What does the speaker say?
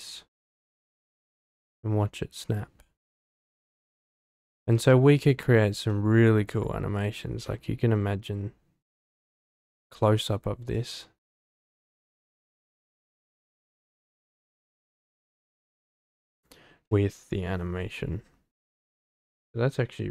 and watch it snap. And so we could create some really cool animations. Like you can imagine close up of this. With the animation. That's actually